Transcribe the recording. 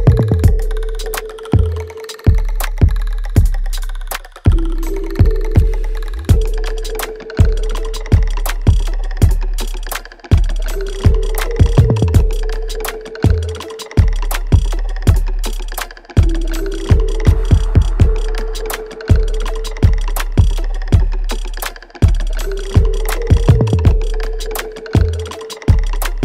(no speech)